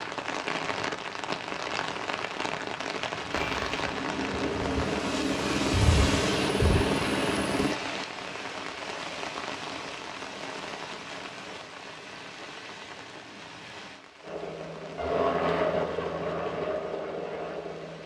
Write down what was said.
(no speech)